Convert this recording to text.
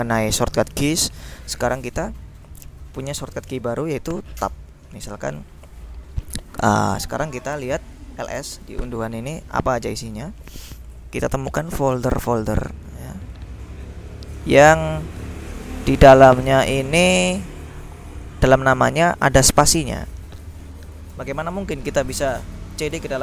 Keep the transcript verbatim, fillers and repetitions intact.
mengenai shortcut keys, sekarang kita punya shortcut key baru yaitu tab. Misalkan uh, sekarang kita lihat L S di unduhan ini apa aja isinya. Kita temukan folder-folder ya, yang di dalamnya ini dalam namanya ada spasinya. Bagaimana mungkin kita bisa C D ke dalam